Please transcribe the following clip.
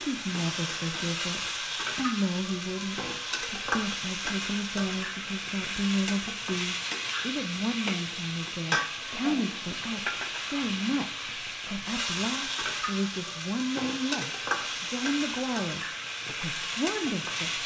He'd never forgive it. I know he wouldn't. To think I'd taken advantage of his not being able to see, even one nighttime a day, counted for us so much, that at last there was just one man left, John McGuire. It was wonderful.